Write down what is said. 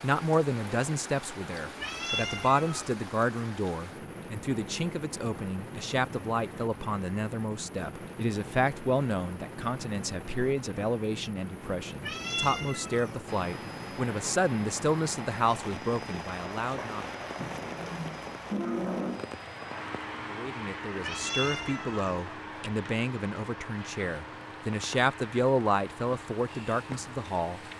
Not more than a dozen steps were there, but at the bottom stood the guardroom door, and through the chink of its opening, a shaft of light fell upon the nethermost step. It is a fact well known that continents have periods of elevation and depression, the topmost stair of the flight, when of a sudden the stillness of the house was broken by a loud knock. Awaiting it, there was a stir of feet below, and the bang of an overturned chair. Then a shaft of yellow light fell athwart the darkness of the hall,